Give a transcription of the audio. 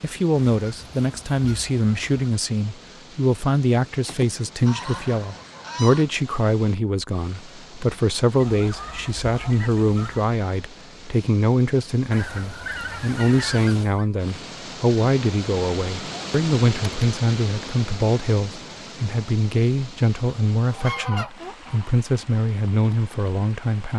If you will notice, the next time you see them shooting a scene, you will find the actor's face is tinged with yellow. Nor did she cry when he was gone, but for several days she sat in her room dry-eyed, taking no interest in anything, and only saying now and then, "Oh, why did he go away?" During the winter, Prince Andrew had come to Bald Hills, and had been gay, gentle, and more affectionate than Princess Mary had known him for a long time past.